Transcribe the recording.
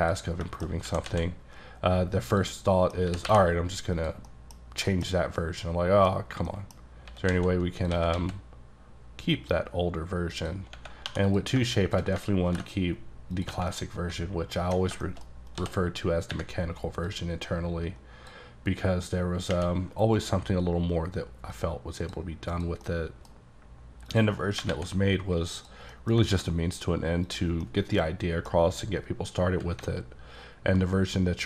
task of improving something. The first thought is, all right, I'm just gonna change that version. I'm like, oh, come on. Is there any way we can keep that older version? And with 2Shape, I definitely wanted to keep the classic version, which I always refer to as the mechanical version internally, because there was always something a little more that I felt was able to be done with it. And the version that was made was really just a means to an end to get the idea across and get people started with it. And the version that